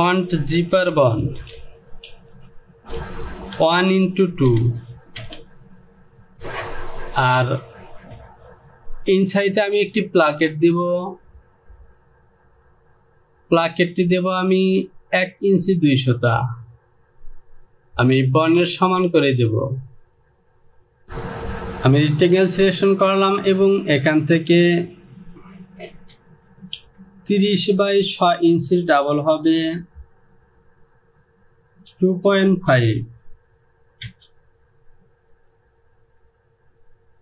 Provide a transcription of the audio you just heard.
want zipper bond 1:2 আর ইনসাইডে আমি একটি placket দেব প্লাকেটটি দেব আমি 1 ইঞ্চি 200 আমি বন্ডের সমান করে দেব আমি রেক্টেঙ্গেল সিলেকশন করলাম এবং এখান থেকে 30/6 ইঞ্চির ডাবল হবে 2.5